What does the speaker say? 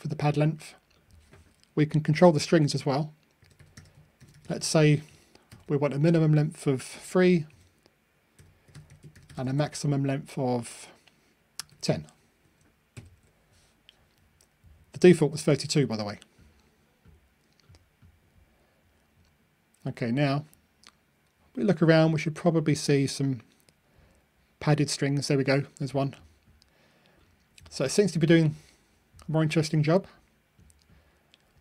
for the pad length. We can control the strings as well. Let's say we want a minimum length of 3 and a maximum length of 10. The default was 32, by the way. Okay, now we look around, we should probably see some padded strings. There we go, there's one. So it seems to be doing a more interesting job.